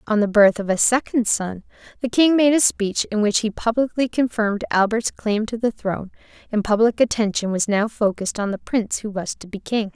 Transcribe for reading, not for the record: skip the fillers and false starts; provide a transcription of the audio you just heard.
On the birth of a second son, the king made a speech in which he publicly confirmed Albert's claim to the throne, and public attention was now focused on the prince who was to be king.